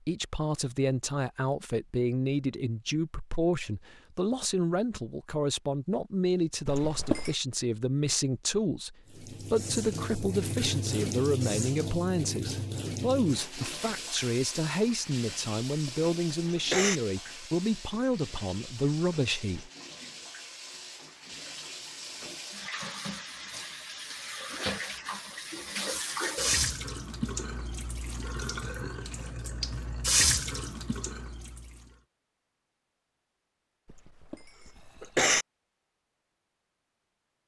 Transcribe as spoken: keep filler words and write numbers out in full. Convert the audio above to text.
each part of the entire outfit being needed in due proportion, the loss in rental will correspond not merely to the lost efficiency of the missing tools, but to the crippled efficiency of the remaining appliances. Close the factory is to hasten the time when buildings and machinery will be piled upon the rubbish heap.